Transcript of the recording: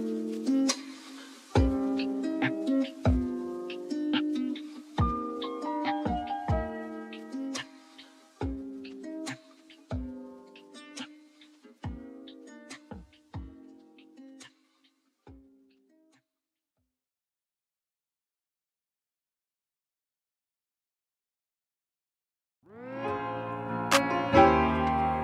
(no speech)